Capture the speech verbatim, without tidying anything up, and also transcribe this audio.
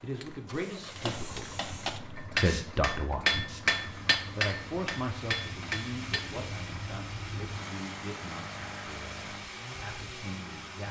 It is with the greatest difficulty, said Doctor Watkins, that I force myself to believe that what I have done makes me, if not,